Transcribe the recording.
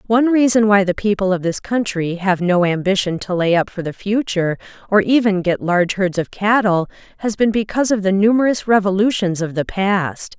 One reason why the people of this country have no ambition to lay up for the future or even get large herds of cattle has been because of the numerous revolutions of the past.